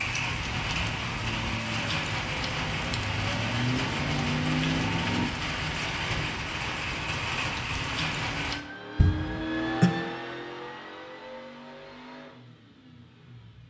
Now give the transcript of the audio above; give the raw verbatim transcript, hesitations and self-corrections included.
(no speech)